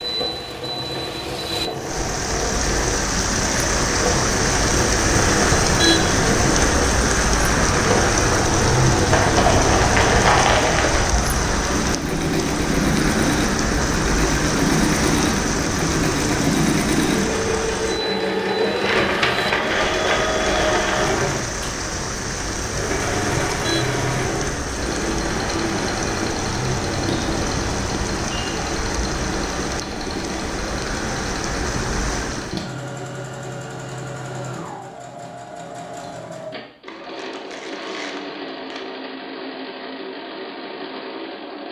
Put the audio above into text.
(no speech)